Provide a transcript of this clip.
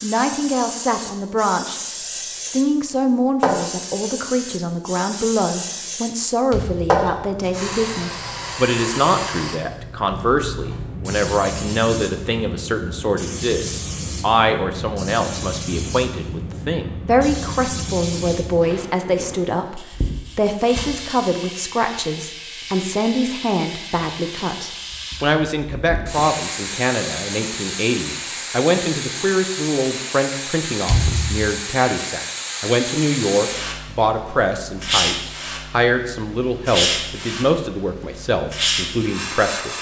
The nightingale sat on the branch, singing so mournfully that all the creatures on the ground below went sorrowfully about their daily business. But it is not true that, conversely, whenever I can know that a thing of a certain sort exists, I or someone else must be acquainted with the thing. Very crestfallen were the boys as they stood up, their faces covered with scratches, and Sandy's hand badly cut. When I was in Quebec province in Canada in 1880, I went into the queerest little old French printing office near Tadoussac. I went to New York, bought a press and type, hired some little help, but did most of the work myself, including press work.